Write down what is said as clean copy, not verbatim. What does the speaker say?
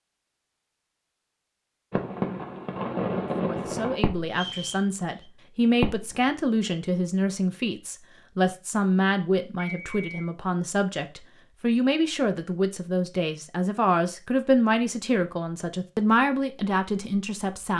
So ably after sunset, he made but scant allusion to his nursing feats, lest some mad wit might have twitted him upon the subject, for you may be sure that the wits of those days, as of ours, could have been mighty satirical on such a admirably adapted to intercept sound